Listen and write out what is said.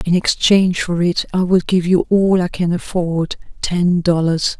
In exchange for it, I will give you all I can afford, $10.